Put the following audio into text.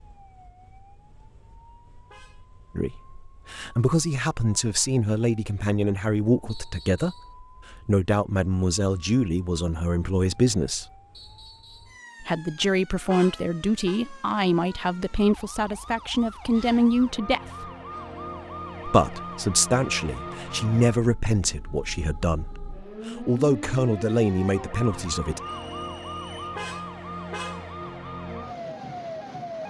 And because he happened to have seen her lady companion and Harry Warkworth together, no doubt Mademoiselle Julie was on her employer's business. Had the jury performed their duty, I might have the painful satisfaction of condemning you to death. But, substantially, she never repented what she had done, although Colonel Delaney made the penalties of it